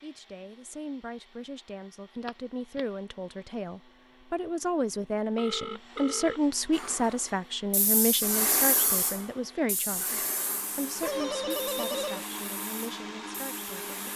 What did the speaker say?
Each day, the same bright British damsel conducted me through and told her tale, but it was always with animation, and a certain sweet satisfaction in her mission and starch apron that was very charming.